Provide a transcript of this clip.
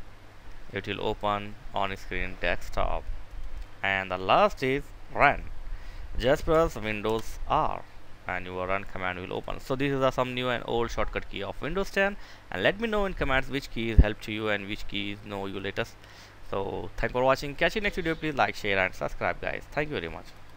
it will open on-screen desktop. And the last is run. Just press Windows R and your run command will open. So this is some new and old shortcut key of Windows 10, and let me know in comments which keys help to you and which keys know you latest. So thank you for watching. Catch you next video. Please like, share and subscribe guys. Thank you very much.